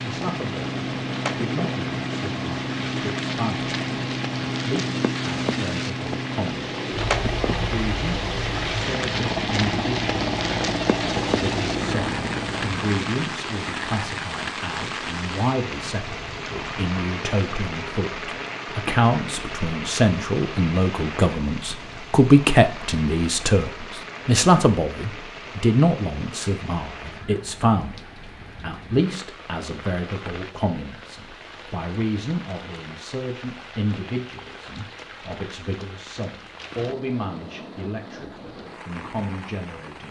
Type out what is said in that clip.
Ingredients will be classified out and widely separated in utopian thought. Accounts between central and local governments could be kept in these terms. Neslatoboi did not long survive its founder, at least as a veritable communism, by reason of the insurgent individualism of its vigorous son, or be managed electrically from common generating